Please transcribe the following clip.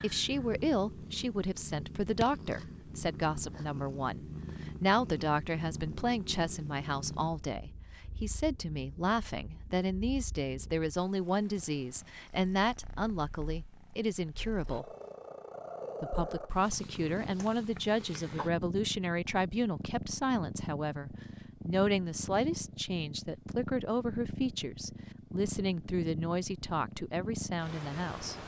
"If she were ill she would have sent for the doctor," said gossip number 1. "Now the doctor has been playing chess in my house all day. He said to me, laughing, that in these days there is only one disease, and that, unluckily, it is incurable." The public prosecutor and one of the judges of the Revolutionary Tribunal kept silence, however, noting the slightest change that flickered over her features, listening through the noisy talk to every sound in the house.